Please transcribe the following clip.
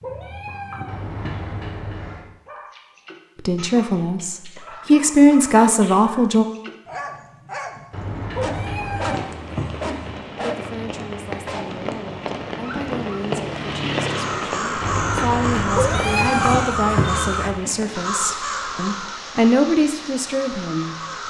In cheerfulness, he experienced gusts of awful joy. Of every surface, and nobody to disturb him.